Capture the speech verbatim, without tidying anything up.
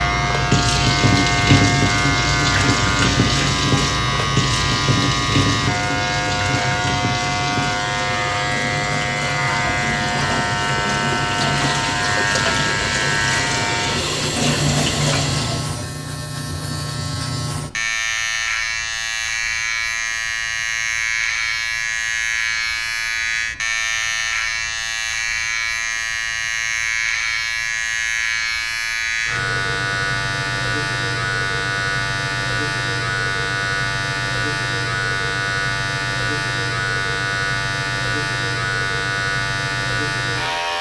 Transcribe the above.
(no speech)